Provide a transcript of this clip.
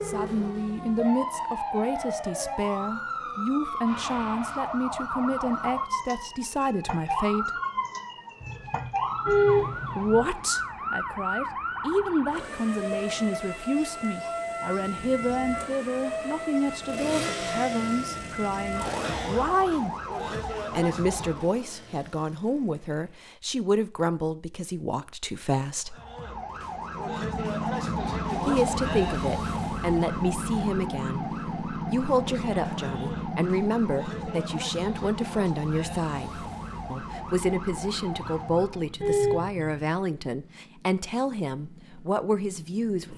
Suddenly, in the midst of greatest despair, youth and chance led me to commit an act that decided my fate. "What?" I cried. "Even that consolation is refused me." I ran hither and thither, knocking at the doors of taverns, crying, "Wine!" And if Mr. Boyce had gone home with her, she would have grumbled because he walked too fast. He is to think of it, and let me see him again. You hold your head up, Johnny, and remember that you shan't want a friend on your side. Was in a position to go boldly to the Squire of Allington and tell him what were his views with